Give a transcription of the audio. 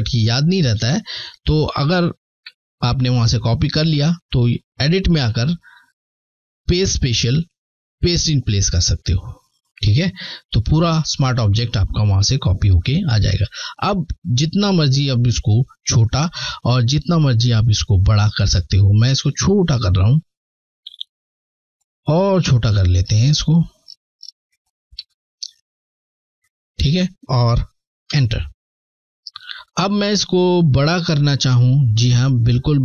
कि याद नहीं रहता है, तो अगर आपने वहां से कॉपी कर लिया तो एडिट में आकर paste special paste in place कर सकते हो। ठीक है, तो पूरा स्मार्ट ऑब्जेक्ट आपका वहां से कॉपी होके आ जाएगा। अब जितना मर्जी अब इसको छोटा और जितना मर्जी आप इसको बड़ा कर सकते हो। मैं इसको छोटा कर रहा हूं और छोटा कर लेते हैं इसको। ठीक है, और एंटर। अब मैं इसको बड़ा करना चाहूं, जी हाँ बिल्कुल